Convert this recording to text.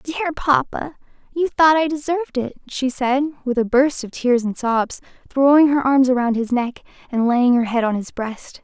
"Dear Papa, you thought I deserved it," she said, with a burst of tears and sobs, throwing her arms around his neck and laying her head on his breast.